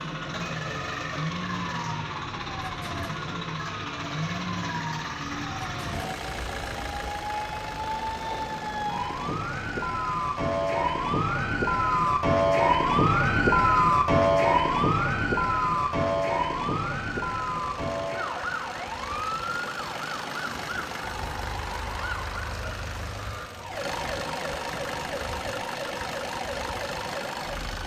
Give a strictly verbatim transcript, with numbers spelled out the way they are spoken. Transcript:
(no speech)